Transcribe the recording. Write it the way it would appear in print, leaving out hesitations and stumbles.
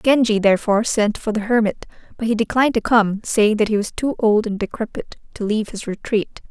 Genji therefore sent for the hermit, but he declined to come, saying that he was too old and decrepit to leave his retreat.